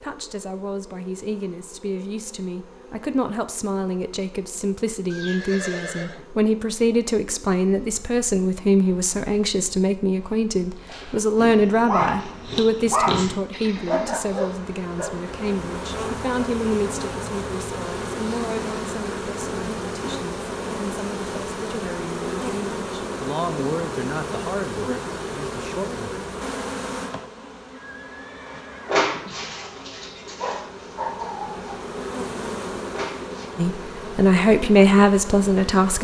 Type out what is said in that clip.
Touched as I was by his eagerness to be of use to me, I could not help smiling at Jacob's simplicity and enthusiasm when he proceeded to explain that this person with whom he was so anxious to make me acquainted was a learned rabbi, who at this time taught Hebrew to several of the gownsmen of Cambridge. He found him in the midst of his Hebrew scholars, and moreover some of the best mathematicians and some of the first literary men of Cambridge. Long words are not the hard word, it's the short word. And I hope you may have as pleasant a task